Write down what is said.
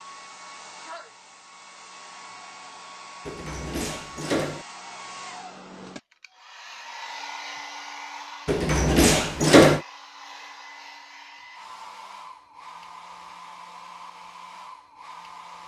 (no speech)